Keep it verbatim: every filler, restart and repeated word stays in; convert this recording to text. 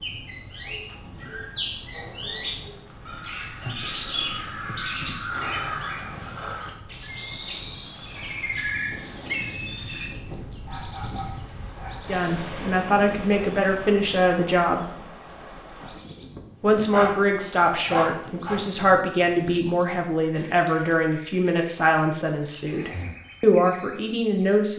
Done, and I thought I could make a better finish out of the job. Once more, Griggs stopped short, and Cruce's heart began to beat more heavily than ever during the few minutes' silence that ensued. You are for eating and noticing